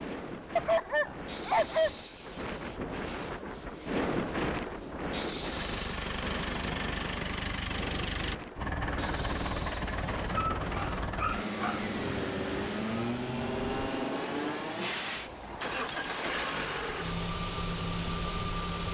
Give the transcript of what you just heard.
(no speech)